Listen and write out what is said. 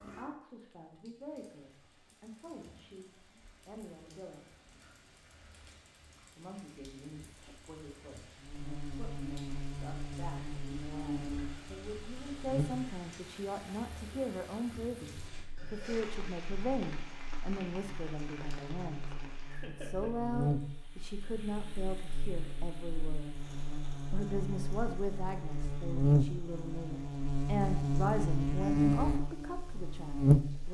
The ox was found to be very good, and so was the sheep and the armadillo. The monkey didn't need to check where he put that. But would even say sometimes that she ought not to hear her own praises, for fear it should make her vain, and then whisper them behind her hands, but so loud that she could not fail to hear every word. Her business was with Agnes, though she little knew it, and, rising, went and offered the cup to the child.